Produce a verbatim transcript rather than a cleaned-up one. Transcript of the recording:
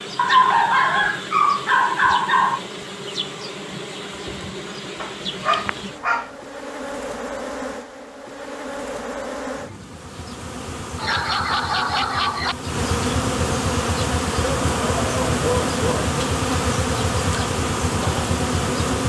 (no speech)